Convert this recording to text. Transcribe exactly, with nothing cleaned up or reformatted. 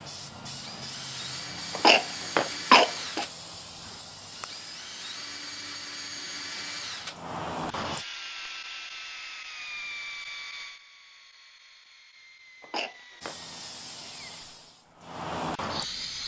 (no speech)